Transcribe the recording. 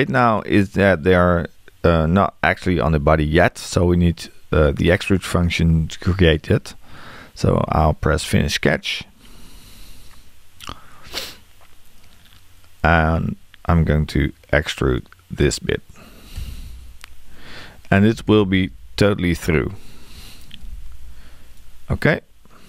now is that they are not actually on the body yet, so we need the extrude function to create it. So I'll press finish sketch, and I'm going to extrude this bit, and it will be totally through. Okay,